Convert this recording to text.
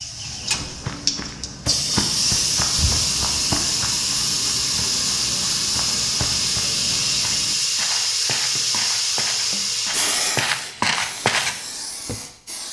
(no speech)